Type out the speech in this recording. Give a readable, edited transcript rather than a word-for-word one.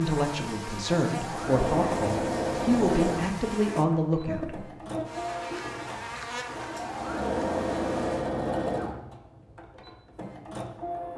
intellectually concerned or thoughtful, he will be actively on the lookout.